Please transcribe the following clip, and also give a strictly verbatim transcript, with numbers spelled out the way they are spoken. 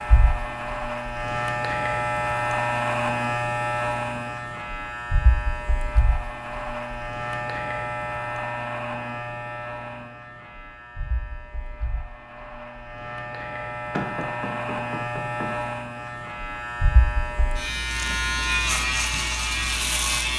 (no speech)